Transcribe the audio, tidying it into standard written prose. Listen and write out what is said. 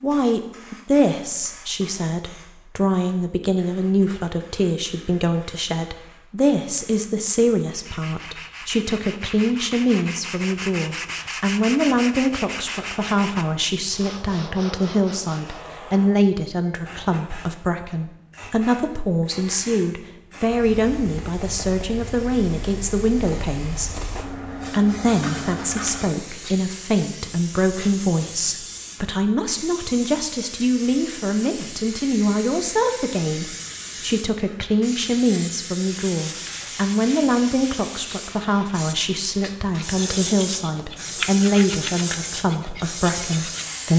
"Why, this," she said, drying the beginning of a new flood of tears she'd been going to shed, "this is the serious part." She took a clean chemise from the drawer, and when the landing clock struck the half hour she slipped out on to the hillside and laid it under a clump of bracken. Another pause ensued, varied only by the surging of the rain against the window panes, and then Fancy spoke in a faint and broken voice. "But I must not, in justice to you, leave for a minute until you are yourself again." She took a clean chemise from the drawer, and when the landing clock struck the half hour she slipped out on to the hillside and laid it under a clump of bracken.